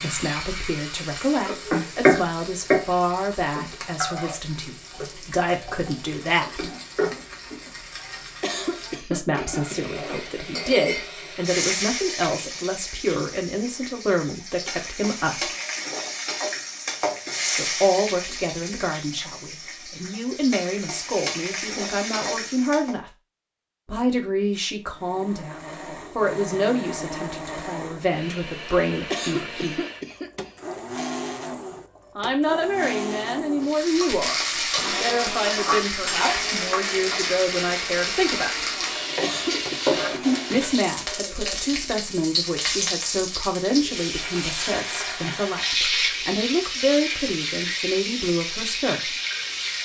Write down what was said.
The Snap appeared to recollect, and smiled as far back as her wisdom teeth. "Dive couldn't do that." The Snap sincerely hoped that he did, and that it was nothing else of less pure and innocent allurement that kept him up. "We'll all work together in the garden, shall we? And you and Mary must scold me if you think I'm not working hard enough." By degrees she calmed down, for it was no use attempting to plan revenge with a brain at fever heat. "I'm not a marrying man any more than you are. Better find a bin, perhaps, more years ago than I care to think about." Miss Mapp had put the two specimens of which she had so providentially become possessed in her lap, and they looked very pretty against the navy blue of her skirt.